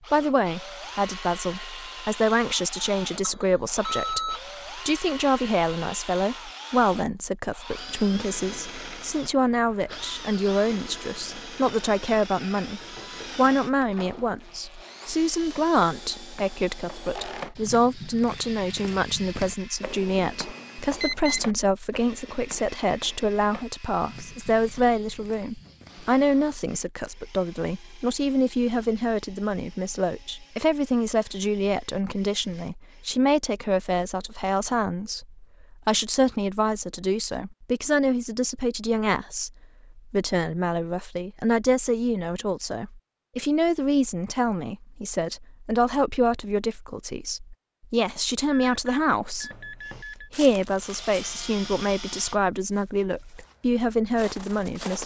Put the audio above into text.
By the way, added Basil, as though anxious to change a disagreeable subject, do you think Jarvey Hale a nice fellow? Well then, said Cuthbert between kisses, since you are now rich and your own mistress, not that I care about money, why not marry me at once? Susan Grant, echoed Cuthbert, resolved not to know too much in the presence of Juliet. Cuthbert pressed himself against the quickset hedge to allow her to pass, as there was very little room. I know nothing, said Cuthbert doggedly, not even if you have inherited the money of Miss Loach. If everything is left to Juliet unconditionally, she may take her affairs out of Hale's hands. I should certainly advise her to do so. Because I know he's a dissipated young ass, returned Mallow roughly, and I dare say you know it also. If you know the reason, tell me, he said, and I'll help you out of your difficulties. Yes, she turned me out of the house. Here Basil's face assumed what may be described as an ugly look. You have inherited the money of Miss